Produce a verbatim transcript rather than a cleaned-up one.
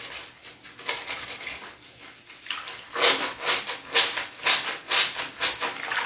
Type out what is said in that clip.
(no speech)